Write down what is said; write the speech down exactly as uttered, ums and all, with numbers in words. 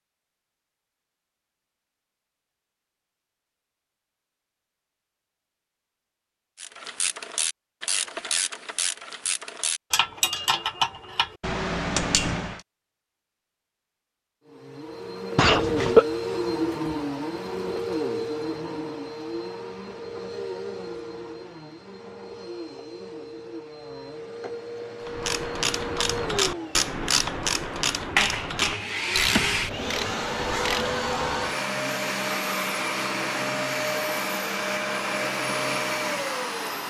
(no speech)